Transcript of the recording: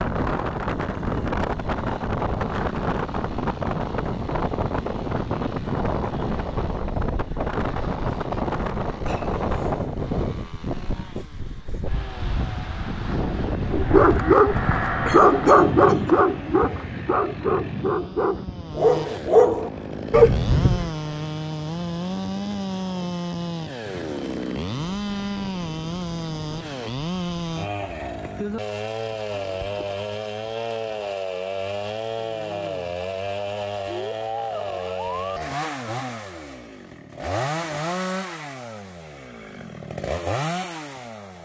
(no speech)